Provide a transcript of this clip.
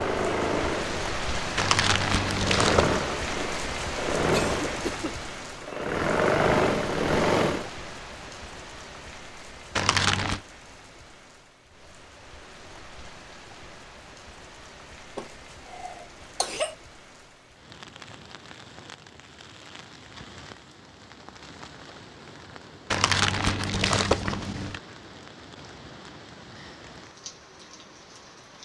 (no speech)